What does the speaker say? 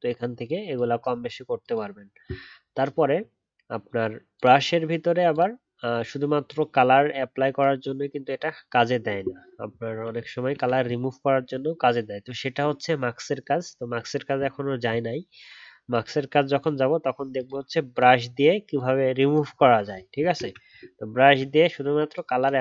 তো এখান থেকে এগুলা কম বেশি করতে পারবেন। তারপরে আপনার ব্রাশের ভিতরে আবার শুধুমাত্র কালার অ্যাপ্লাই করার জন্য কিন্তু এটা কাজে দেয় না, আপনার অনেক সময় কালার রিমুভ করার জন্য কাজে দেয়। তো সেটা হচ্ছে মাস্কের কাজ। তো মাস্কের কাজ এখনো যায় নাই, মাস্কের কাজ যখন যাব তখন দেখবো হচ্ছে ব্রাশ দিয়ে কিভাবে রিমুভ করা যায়। ঠিক আছে, তো ব্রাশ দিয়ে শুধুমাত্র কালার